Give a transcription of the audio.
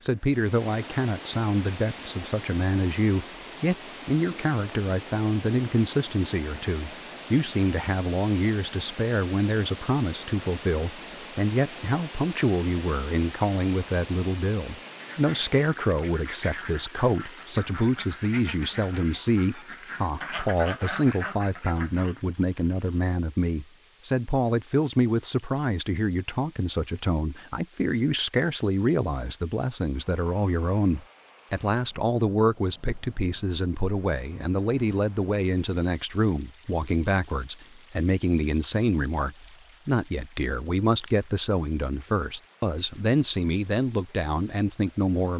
said Peter, "though I cannot sound the depths of such a man as you, yet in your character I found an inconsistency or two. You seem to have long years to spare when there's a promise to fulfill, and yet how punctual you were in calling with that little bill. No scarecrow would accept this coat. Such boots as these you seldom see. Ah, Paul, a single 5-pound note would make another man of me." Said Paul, "It fills me with surprise to hear you talk in such a tone. I fear you scarcely realize the blessings that are all your own." At last all the work was picked to pieces and put away, and the lady led the way into the next room, walking backwards, and making the insane remark, "Not yet, dear, we must get the sewing done first. Then see me, then look down, and think no more